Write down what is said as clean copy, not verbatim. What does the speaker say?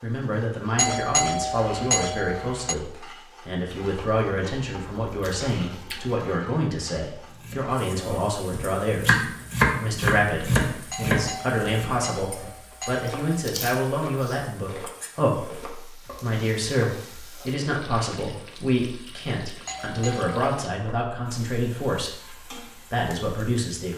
Remember that the mind of your audience follows yours very closely, and if you withdraw your attention from what you are saying to what you are going to say, your audience will also withdraw theirs. Mr. Rapid, it is utterly impossible, but if you insist, I will loan you a Latin book. Oh, my dear sir, it is not possible. We can't deliver a broadside without concentrated force. That is what produces the